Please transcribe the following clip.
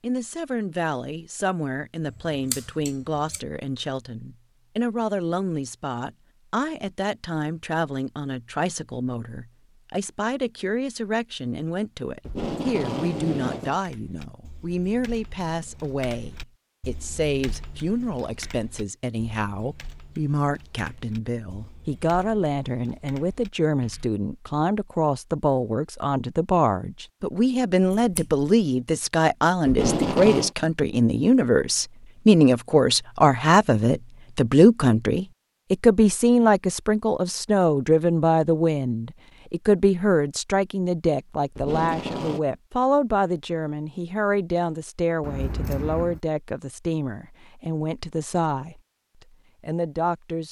in the Severn Valley, somewhere in the plain between Gloucester and Shelton, in a rather lonely spot, I at that time traveling on a tricycle motor, I spied a curious erection and went to it. Here we do not die, you know. We merely pass away. It saves funeral expenses anyhow, remarked Captain Bill. He got a lantern and with a German student climbed across the bulwarks onto the barge. But we have been led to believe that Sky Island is the greatest country in the universe, meaning, of course, our half of it, the blue country. It could be seen like a sprinkle of snow driven by the wind. It could be heard striking the deck like the lash of a whip. Followed by the German, he hurried down the stairway to the lower deck of the steamer and went to the side. And the doctors